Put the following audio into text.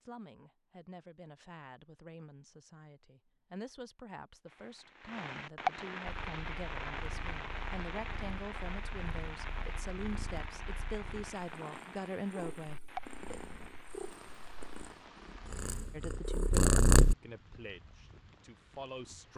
Slumming had never been a fad with Raymond's society, and this was perhaps the first time that the two had come together in this way. And the rectangle from its windows, its saloon steps, its filthy sidewalk, gutter and roadway. Where did the two go? Gonna pledge to follow